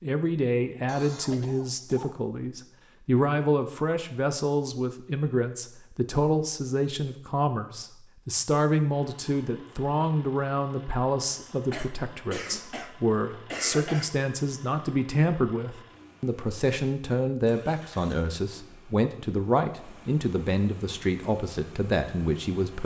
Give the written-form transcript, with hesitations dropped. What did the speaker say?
every day added to his difficulties. The arrival of fresh vessels with immigrants, the total cessation of commerce, the starving multitude that thronged around the palace of the protectorate were circumstances not to be tampered with. The procession turned their backs on Ursus, went to the right into the bend of the street opposite to that in which he was